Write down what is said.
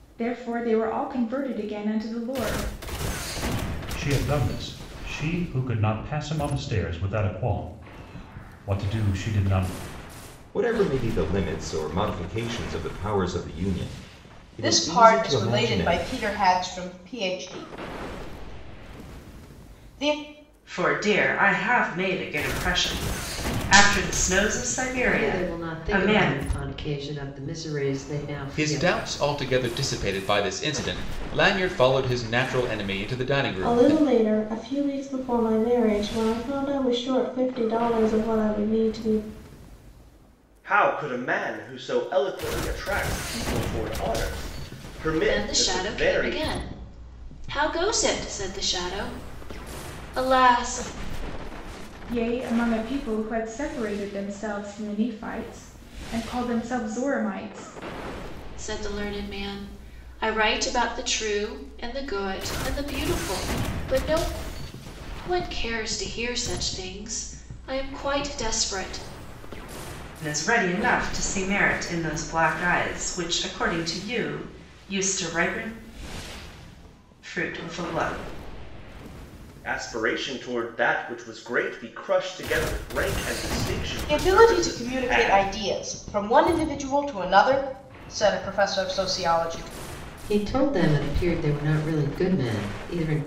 Therefore they were all converted again unto the Lord. She had done this, she who could not pass him on the stairs without a qualm. What to do she did not know. Whatever may be the limits or modifications of the powers of the Union, this part is related by Peter Hagstrom, Ph.D. For dear, I have made a good impression. After the snows of Siberia, they will not think on occasion of the miseries they now feel. His doubts altogether dissipated by this incident, Lanyard followed his natural enemy into the dining room. A little later, a few weeks before my marriage, when I found I was short $50 of what I would need to be... How could a man who so eloquently attracts people toward honor permit then the shadow came again. How goes it? Said the shadow. Alas! Yea, among a people who had separated themselves from the Nephites, and called themselves Zoramites. Said the learned man, I write about the true, and the good, and the beautiful, but no one cares to hear such things. I am quite desperate. And is ready enough to see merit in those black eyes, which, according to you, used to ripen fruit with the blood. Aspiration toward that which was great be crushed together with rank and distinction. The ability to communicate ideas from one individual to another, said a professor of sociology. He told them it appeared they were not really good men, either in